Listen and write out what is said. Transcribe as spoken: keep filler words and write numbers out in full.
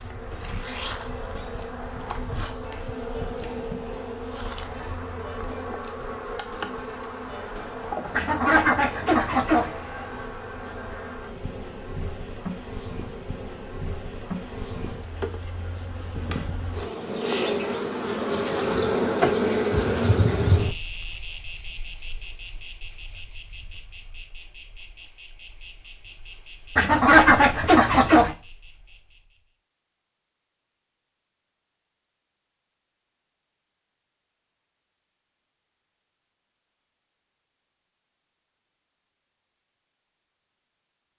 (no speech)